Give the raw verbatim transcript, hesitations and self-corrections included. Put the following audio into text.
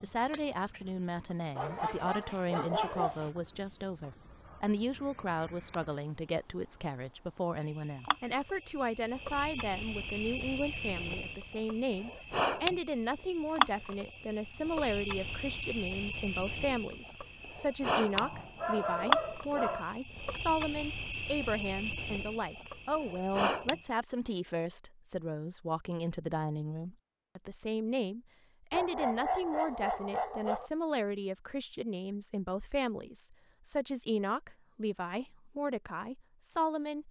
The Saturday afternoon matinee at the auditorium in Chukovo was just over, and the usual crowd was struggling to get to its carriage before anyone else. An effort to identify them with the New England family of the same name ended in nothing more definite than a similarity of Christian names in both families, such as Enoch, Levi, Mordecai, Solomon, Abraham, and the like. "Oh, well, let's have some tea first," said Rose, walking into the dining room. Of the same name ended in nothing more definite than a similarity of Christian names in both families, such as Enoch, Levi, Mordecai, Solomon,